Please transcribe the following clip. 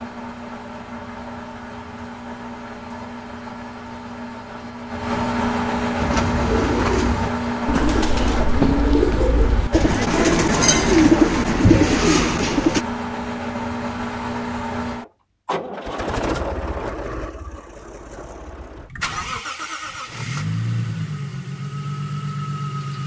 (no speech)